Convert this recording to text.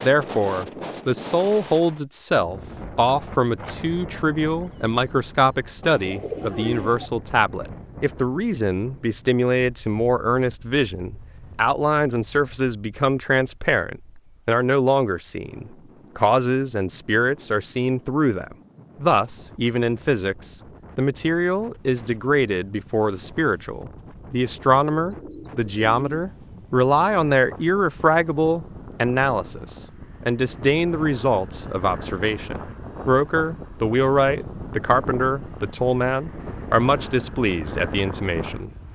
Therefore, the soul holds itself off from a too trivial and microscopic study of the universal tablet. If the reason be stimulated to more earnest vision, outlines and surfaces become transparent and are no longer seen. Causes and spirits are seen through them. Thus, even in physics, the material is degraded before the spiritual. The astronomer, the geometer, rely on their irrefragable analysis and disdain the results of observation. Broker, the wheelwright, the carpenter, the tollman are much displeased at the intimation.